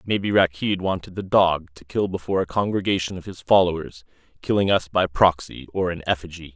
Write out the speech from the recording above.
Maybe Rakid wanted the dog to kill before a congregation of his followers, killing us by proxy or in effigy.